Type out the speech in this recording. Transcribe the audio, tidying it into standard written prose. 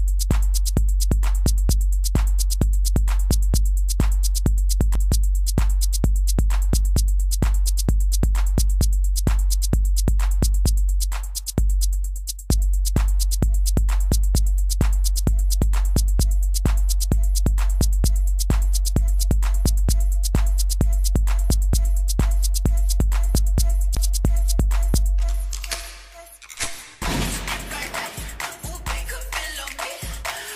(no speech)